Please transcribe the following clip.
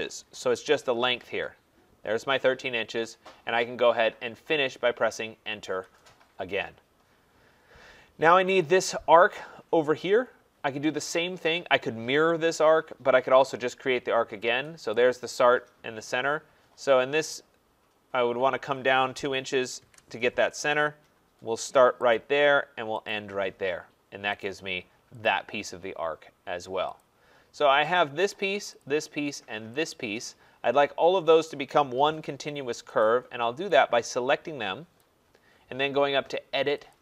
So it's just the length here. There's my 13 inches, and I can go ahead and finish by pressing enter again. Now I need this arc over here. I could do the same thing. I could mirror this arc, but I could also just create the arc again. So there's the start and the center. So in this, I would want to come down 2 inches to get that center. We'll start right there, and we'll end right there. And that gives me that piece of the arc as well. So I have this piece, and this piece. I'd like all of those to become one continuous curve, and I'll do that by selecting them and then going up to Edit,